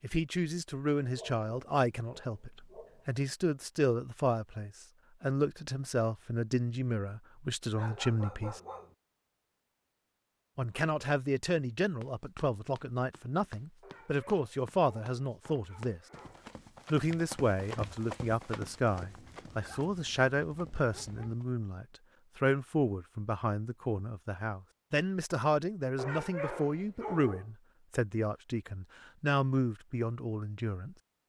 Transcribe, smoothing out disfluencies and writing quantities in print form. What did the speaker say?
If he chooses to ruin his child, I cannot help it." And he stood still at the fireplace, and looked at himself in a dingy mirror which stood on the chimney-piece. "One cannot have the Attorney General up at 12 o'clock at night for nothing, but of course your father has not thought of this." Looking this way, after looking up at the sky, I saw the shadow of a person in the moonlight, thrown forward from behind the corner of the house. "Then, Mr. Harding, there is nothing before you but ruin," said the Archdeacon, now moved beyond all endurance.